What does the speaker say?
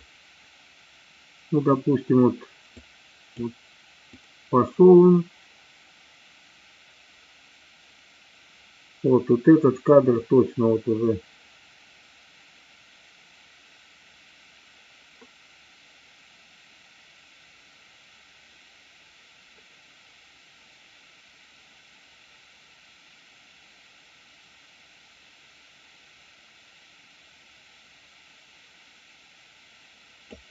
Ну, допустим, вот пошел. Вот этот кадр точно вот уже